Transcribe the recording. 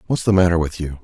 What's the matter with you?